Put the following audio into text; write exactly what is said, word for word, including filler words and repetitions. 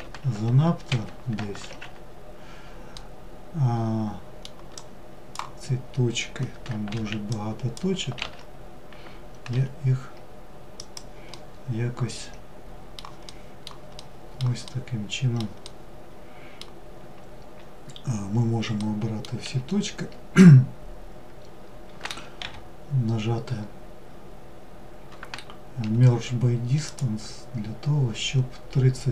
занадто десь. А ці точки, там дуже багато точок, я їх якось ось таким чином ми можемо обирати всі точки, нажати Merge by Distance для того, щоб тридцять